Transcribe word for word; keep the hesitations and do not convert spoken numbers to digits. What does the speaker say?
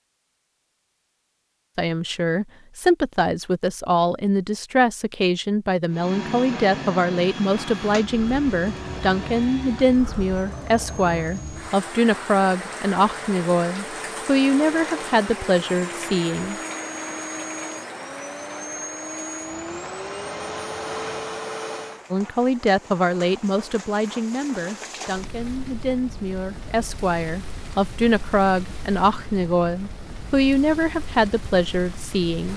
I am sure, sympathize with us all in the distress occasioned by the melancholy death of our late most obliging member, Duncan Dinsmuir, Esquire, of Dunafrog and Auchnagoil, who you never have had the pleasure of seeing. Melancholy death of our late most obliging member, Duncan Dinsmuir, Esquire, of Dunafrog and Auchnagoil, who you never have had the pleasure of seeing.